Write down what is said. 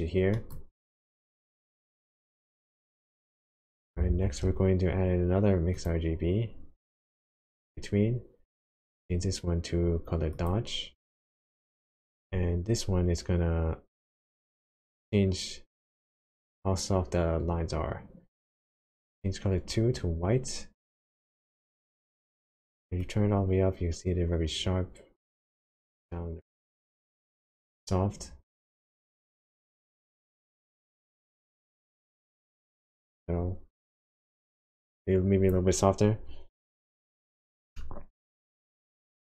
here. All right, next we're going to add in another mix RGB between. Change this one to color dodge, and this one is gonna change how soft the lines are. Change color 2 to white. If you turn it all the way up, you can see they're very sharp, down, soft. So maybe a little bit softer.